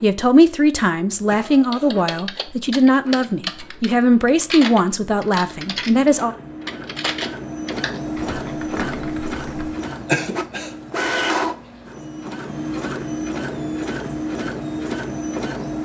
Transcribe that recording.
You have told me 3 times, laughing all the while, that you did not love me. You have embraced me once without laughing, and that is all.